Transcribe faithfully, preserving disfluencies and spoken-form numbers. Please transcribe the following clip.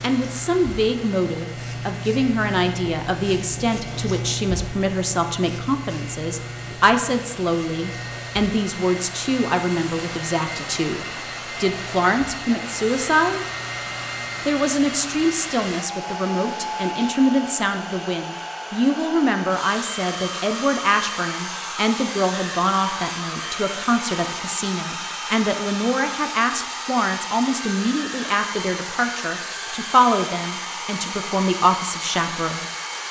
and with some vague motive of giving her an idea of the extent to which she must permit herself to make confidences, I said slowly, and these words too I remember with exactitude, "Did Florence commit suicide?" There was an extreme stillness with the remote and intermittent sound of the wind. You will remember I said that Edward Ashburnham and the girl had gone off that night to a concert at the casino, and that Lenora had asked Florence almost immediately after their departure to follow them and to perform the office of chaperone.